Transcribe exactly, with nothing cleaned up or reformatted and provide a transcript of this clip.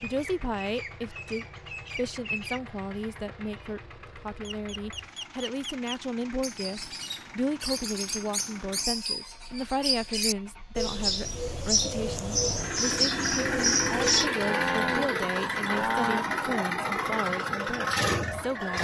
Josie Pye, if deficient in some qualities that make for popularity, had at least a natural and inborn gift, duly cultivated for walking board fences. On the Friday afternoons, they don't have re recitations. Miss Daisy took them out to the woods for field day, and they studied ferns and flowers and birds. So glad